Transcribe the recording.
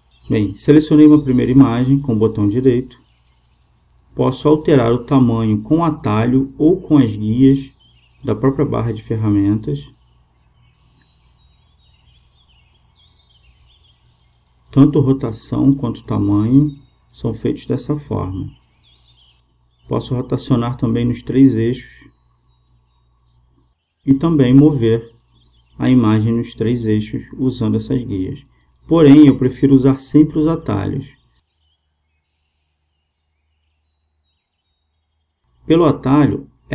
Bem, selecionei uma primeira imagem com o botão direito. Posso alterar o tamanho com o atalho ou com as guias da própria barra de ferramentas. Tanto rotação quanto tamanho são feitos dessa forma. Posso rotacionar também nos 3 eixos e também mover a imagem nos 3 eixos usando essas guias. Porém, eu prefiro usar sempre os atalhos. Pelo atalho,